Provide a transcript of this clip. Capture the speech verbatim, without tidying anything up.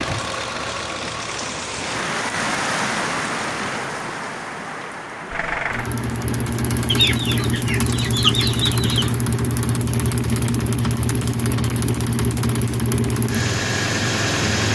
(no speech)